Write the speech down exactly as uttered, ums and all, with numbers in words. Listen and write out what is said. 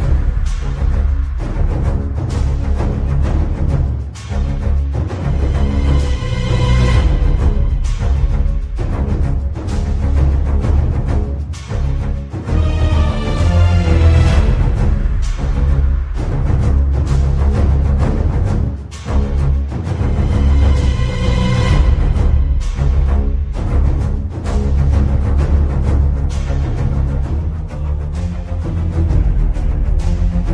(no speech)